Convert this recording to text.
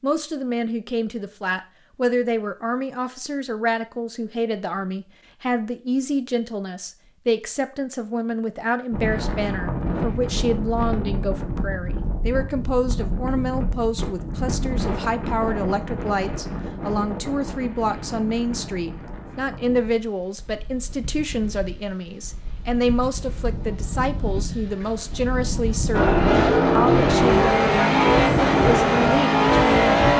Most of the men who came to the flat, whether they were army officers or radicals who hated the army, had the easy gentleness, the acceptance of women without embarrassed manner, for which she had longed in Gopher Prairie. They were composed of ornamental posts with clusters of high-powered electric lights along 2 or 3 blocks on Main Street. Not individuals, but institutions are the enemies, and they most afflict the disciples who the most generously serve. All that she had done around was a relief between